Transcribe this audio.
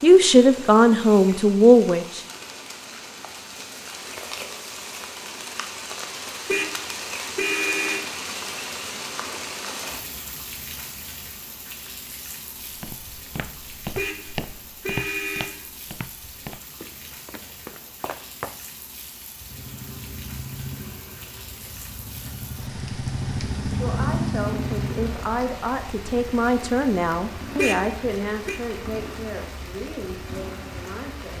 You should have gone home to Woolwich. Well, I felt as if I ought to take my turn now. Maybe I shouldn't ask her to take care of reading for my turn.